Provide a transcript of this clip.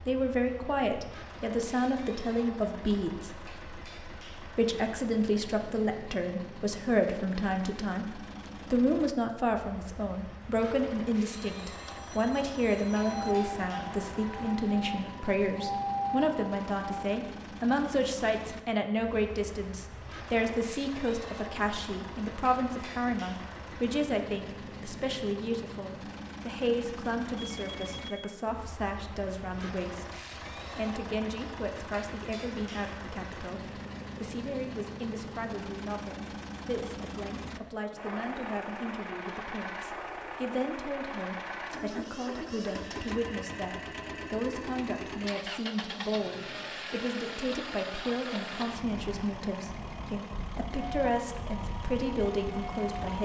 They were very quiet, yet the sound of the telling of beads, which accidentally struck the lectern, was heard from time to time. The room was not far from his own, broken and indistinct. One might hear the melancholy sound of the sleepy intonation of prayers. One of them went on to say, "Among such sights, and at no great distance, there is the sea coast of Akashi, in the province of Harima, which is, I think, especially beautiful. The haze clung to the surface like a soft sash does round the waist." And to Genji, who had scarcely ever been out of the capital, the scenery was indescribably novel. This, at length, obliged the nun to have an interview with the prince. He then told her that he called Buddha to witness that, though his conduct may have seemed bold, it was dictated by pure and conscientious motives. A picturesque and pretty building enclosed by